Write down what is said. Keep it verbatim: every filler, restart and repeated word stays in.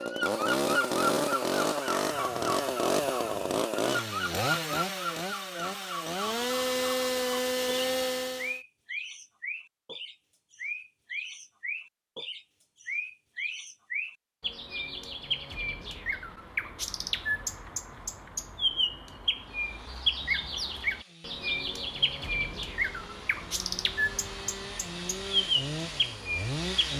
(no speech)